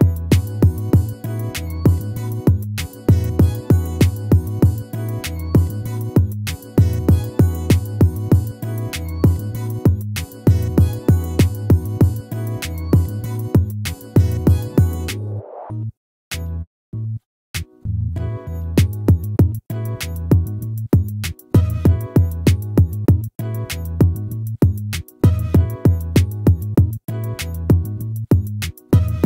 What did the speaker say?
(no speech)